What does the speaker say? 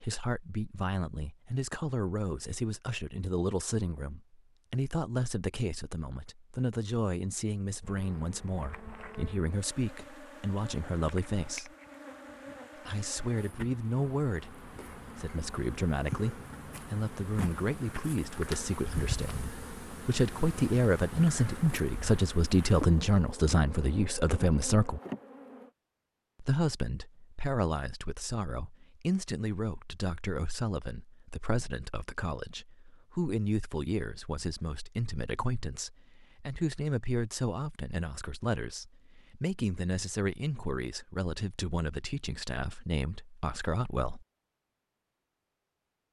His heart beat violently, and his color rose as he was ushered into the little sitting room, and he thought less of the case at the moment than of the joy in seeing Miss Vrain once more, in hearing her speak and watching her lovely face. "I swear to breathe no word," said Miss Greeb dramatically, and left the room greatly pleased with this secret understanding, which had quite the air of an innocent intrigue such as was detailed in journals designed for the use of the family circle. The husband, paralyzed with sorrow, instantly wrote to Dr. O'Sullivan, the president of the college, who in youthful years was his most intimate acquaintance, and whose name appeared so often in Oscar's letters, making the necessary inquiries relative to one of the teaching staff named Oscar Otwell.